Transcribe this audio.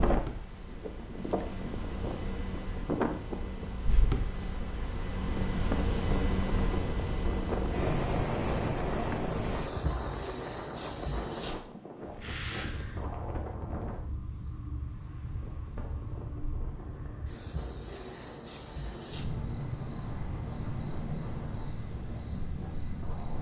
(no speech)